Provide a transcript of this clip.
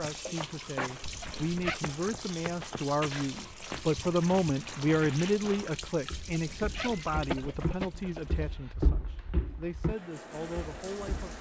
seems to say, we may convert the mass to our views, but for the moment we are admittedly a clique, an exceptional body with the penalties attaching to such. They said this although the whole life of